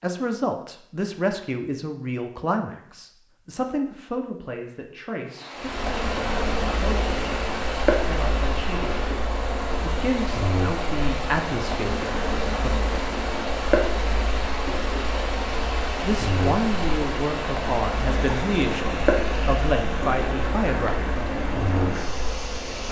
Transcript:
As a result, this rescue is a real climax, something the photoplays that trace cannot achieve. It gives out the atmosphere of this one real work of art has been reissued of late by a biographer.